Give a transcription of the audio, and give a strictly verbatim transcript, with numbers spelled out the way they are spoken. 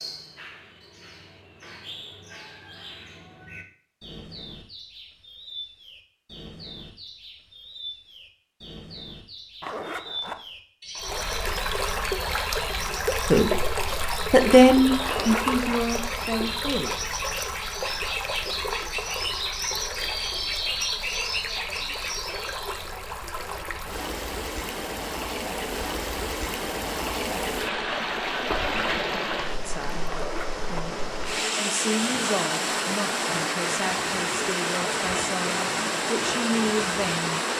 But then you think you're very free. So, you soon resolved not to take out the steel of her soul, which she knew was vain.